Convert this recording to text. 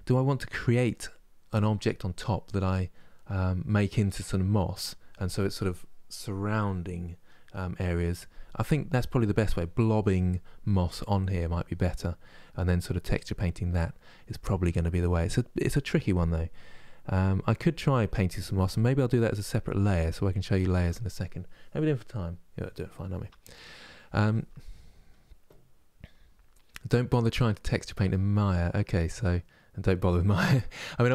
Do I want to create an object on top that I make into sort of moss, and so it's sort of surrounding areas? I think that's probably the best way. Blobbing moss on here might be better, and then sort of texture painting that is probably going to be the way. It's a tricky one though. I could try painting some moss, and maybe I'll do that as a separate layer so I can show you layers in a second. How are we doing for time? Yeah, we'll do it fine, aren't we? Don't bother trying to texture paint in Maya. Okay, so, and don't bother with Maya. I mean,